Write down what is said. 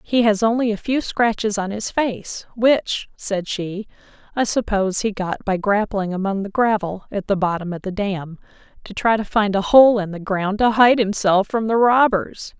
He has only a few scratches on his face, which, said she, I suppose he got by grappling among the gravel at the bottom of the dam, to try to find a hole in the ground to hide himself from the robbers.